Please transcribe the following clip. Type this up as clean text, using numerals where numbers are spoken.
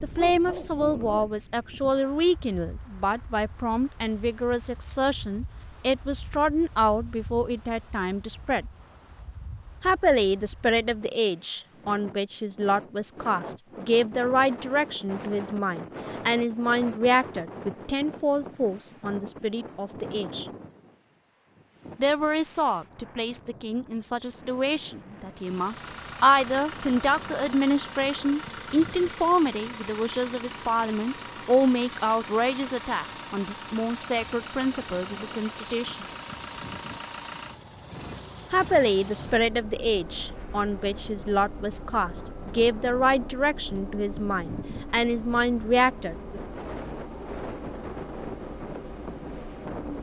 The flame of civil war was actually rekindled, but by prompt and vigorous exertion it was trodden out before it had time to spread. Happily, the spirit of the age on which his lot was cast gave the right direction to his mind, and his mind reacted with tenfold force on the spirit of the age. They were resolved to place the king in such a situation that he must either conduct the administration in conformity with the wishes of his parliament or make outrageous attacks on the most sacred principles of the constitution. Happily, the spirit of the age on which his lot was cast gave the right direction to his mind, and his mind reacted